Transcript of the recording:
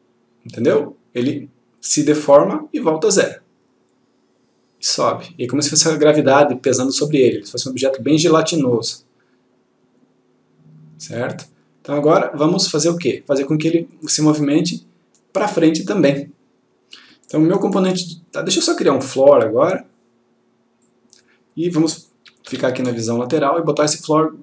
Entendeu? Ele se deforma e volta a zero. E sobe. E é como se fosse a gravidade pesando sobre ele. Se fosse um objeto bem gelatinoso. Certo? Então agora vamos fazer o quê? Fazer com que ele se movimente para frente também. Então o meu componente... Tá, deixa eu só criar um floor agora. E vamos ficar aqui na visão lateral e botar esse floor